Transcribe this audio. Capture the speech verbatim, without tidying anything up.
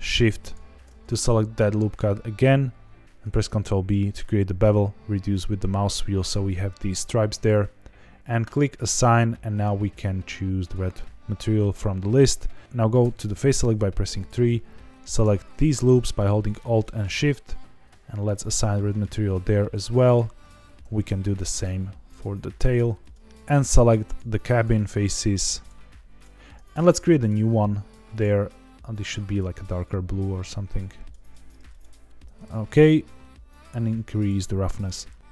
Shift to select that loop cut again, and press Control B to create the bevel, reduce with the mouse wheel so we have these stripes there, and click Assign, and now we can choose the red material from the list. Now go to the face select by pressing three, select these loops by holding Alt and Shift, and let's assign red material there as well. We can do the same for the tail, and select the cabin faces, and let's create a new one there. And this should be like a darker blue or something. Okay, and increase the roughness.